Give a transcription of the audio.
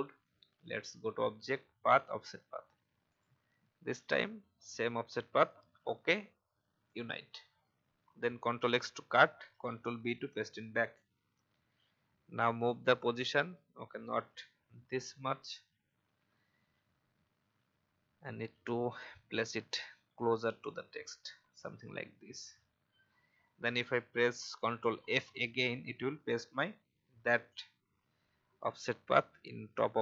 let's go to object path, offset path. This time same offset path, OK, unite. Then Ctrl X to cut, Ctrl B to paste in back. Now move the position, okay, not this much. I need to place it closer to the text, something like this. Then if I press Ctrl F again, it will paste my that offset path in top of